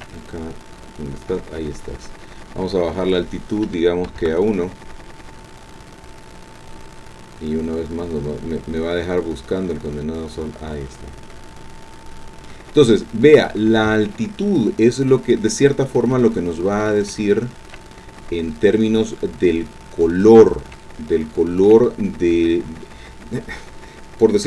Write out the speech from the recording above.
Acá, ¿dónde estás? Ahí estás. Vamos a bajar la altitud, digamos que a 1. Y una vez más me va a dejar buscando el condenado sol. Ahí está. Entonces, vea, la altitud es lo que, de cierta forma, lo que nos va a decir en términos del color, por decir